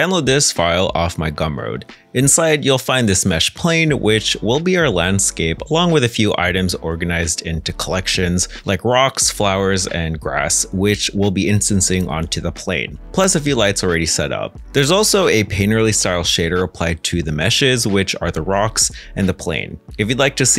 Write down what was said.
and load this file off my Gumroad. Inside, you'll find this mesh plane, which will be our landscape, along with a few items organized into collections like rocks, flowers, and grass, which we'll be instancing onto the plane, plus a few lights already set up. There's also a Painterly style shader applied to the meshes, which are the rocks and the plane. If you'd like to see